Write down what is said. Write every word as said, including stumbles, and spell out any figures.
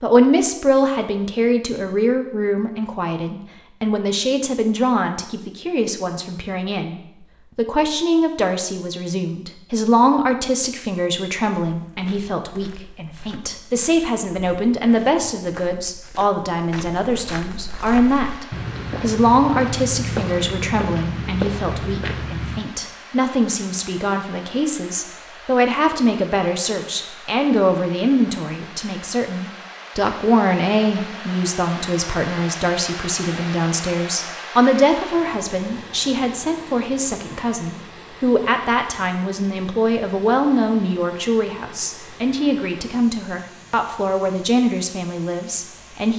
But when Miss Brill had been carried to a rear room and quieted, and when the shades had been drawn to keep the curious ones from peering in, the questioning of Darcy was resumed. His long artistic fingers were trembling, and he felt weak and faint. "The safe hasn't been opened, and the best of the goods, all the diamonds and other stones, are in that." His long artistic fingers were trembling, and he felt weak and faint. "Nothing seems to be gone from the cases, though I'd have to make a better search, and go over the inventory, to make certain." "Duck Warren, eh?" mused Thumb to his partner as Darcy preceded them downstairs. On the death of her husband, she had sent for his second cousin, who at that time was in the employ of a well-known New York jewelry house, and he agreed to come to her. "Top floor where the janitor's family lives, and